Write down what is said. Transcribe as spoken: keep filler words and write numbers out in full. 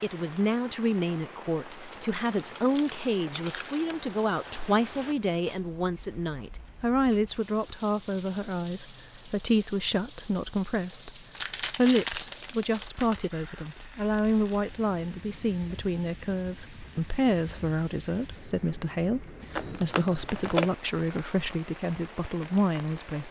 It was now to remain at court, to have its own cage with freedom to go out twice every day and once at night. Her eyelids were dropped half over her eyes. Her teeth were shut, not compressed. Her lips were just parted over them, allowing the white line to be seen between their curves. "And pears for our dessert," said Mister Hale, as the hospitable luxury of a freshly decanted bottle of wine was placed